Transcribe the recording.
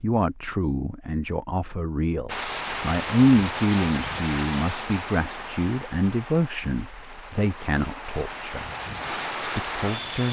You are true, and your offer real. My only feelings to you must be gratitude and devotion. They cannot torture. The culture